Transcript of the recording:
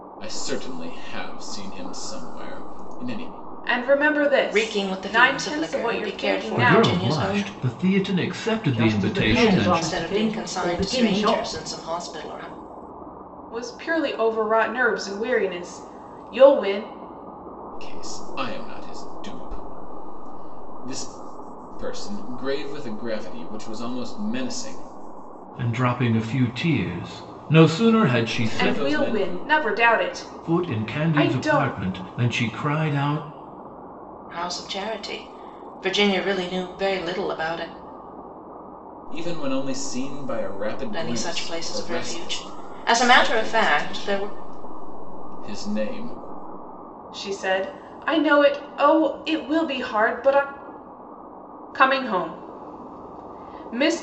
I certainly have seen him somewhere. And remember this. Reeking with the 9/10 of what you're thinking now. The Theatin accepted the invitation instead of being consigned to strangers in some hospital room. Was purely overwrought nerves and weariness. You'll win. Case, I am not his dupe. This person, grave with a gravity which was almost menacing. And dropping a few tears. No sooner had she set and we'll win, never doubt it. Foot in Candide's apartment than she cried out, House of Charity. Virginia really knew very little about it. Even when only seen by a rapid any such places of refuge. As a matter of fact, there were... His name. She said, I know it. Oh, it will be hard, but I'm coming home. Miss